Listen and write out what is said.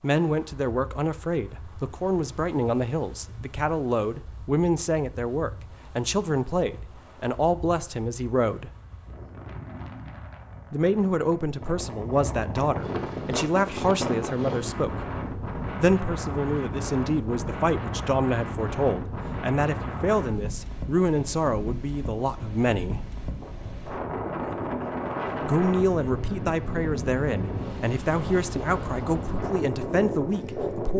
Men went to their work unafraid. The corn was brightening on the hills, the cattle lowed, women sang at their work, and children played, and all blessed him as he rode. The maiden who had opened to Perceval was that daughter, and she laughed harshly as her mother spoke. Then Perceval knew that this indeed was the fight which Domna had foretold, and that if he failed in this, ruin and sorrow would be the lot of many. Go kneel and repeat thy prayers therein, and if thou hearest an outcry, go quickly and defend the weak, the poor